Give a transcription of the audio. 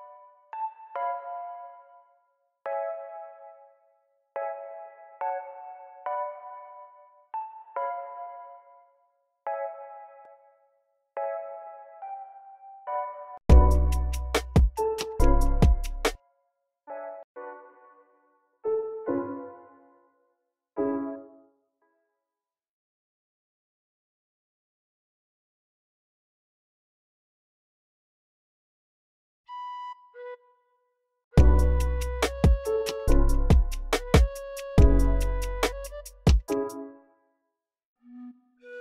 (no speech)